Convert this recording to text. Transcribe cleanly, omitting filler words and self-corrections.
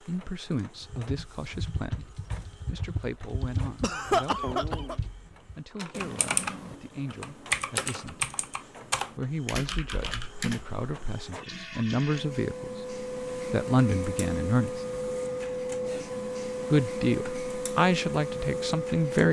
In pursuance of this cautious plan, Mr. Claypole went on without halting until he arrived at the Angel at Islington, where he wisely judged from the crowd of passengers and numbers of vehicles that London began in earnest. Good deal. I should like to take something very